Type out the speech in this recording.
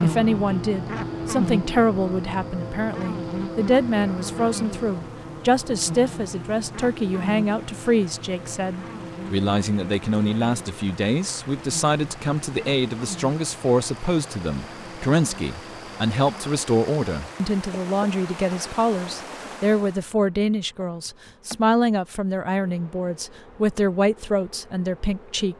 If anyone did, something terrible would happen apparently. The dead man was frozen through, just as stiff as a dressed turkey you hang out to freeze, Jake said. Realizing that they can only last a few days, we've decided to come to the aid of the strongest force opposed to them, Kerensky, and help to restore order. Went into the laundry to get his collars. There were the 4 Danish girls, smiling up from their ironing boards, with their white throats and their pink cheeks.